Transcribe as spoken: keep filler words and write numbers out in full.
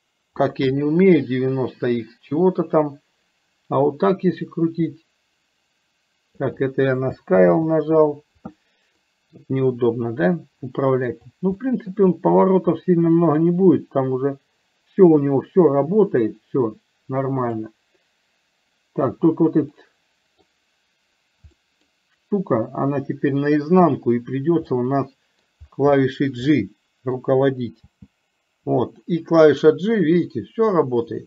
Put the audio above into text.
как я не умею, девяносто икс чего-то там. А вот так, если крутить, так, это я на скайл нажал. Неудобно, да, управлять. Ну, в принципе, он поворотов сильно много не будет. Там уже все у него, все работает, все нормально. Так, только вот эта штука, она теперь наизнанку, и придется у нас клавишей G руководить. Вот, и клавиша G, видите, все работает.